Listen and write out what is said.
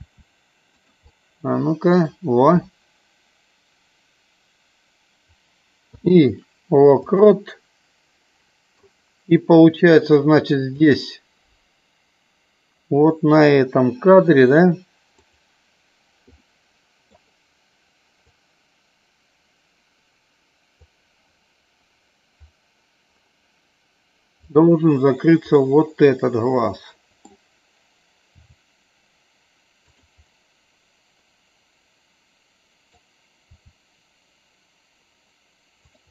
А ну-ка, во. И локрот. И получается, значит, здесь, вот на этом кадре, да, должен закрыться вот этот глаз.